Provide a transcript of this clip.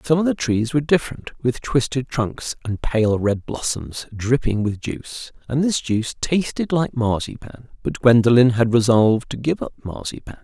Some of the trees were different, with twisted trunks and pale red blossoms dripping with juice, and this juice tasted like marzipan. But Gwendolen had resolved to give up marzipan.